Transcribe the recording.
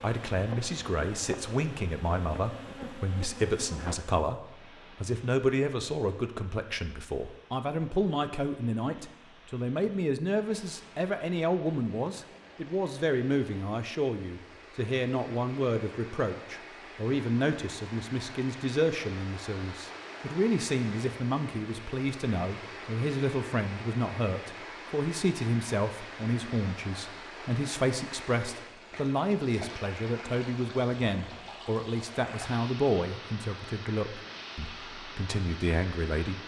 I declare Mrs. Gray sits winking at my mother when Miss Ibbotson has a colour, as if nobody ever saw a good complexion before. I've had 'em pull my coat in the night, till they made me as nervous as ever any old woman was. It was very moving, I assure you, to hear not one word of reproach, or even notice of Miss Miskin's desertion in this illness. It really seemed as if the monkey was pleased to know that his little friend was not hurt, for he seated himself on his haunches, and his face expressed the liveliest pleasure that Toby was well again, or at least that was how the boy interpreted the look. Continued the angry lady.